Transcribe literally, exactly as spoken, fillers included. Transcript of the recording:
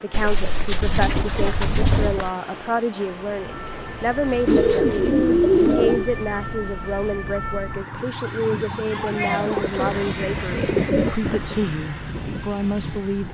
The Countess, who professed to think her sister-in-law a prodigy of learning, never made an attempt to read, and gazed at masses of Roman brickwork as patiently as if they had been mounds of modern drapery. "Bequeath it to you, for I most believe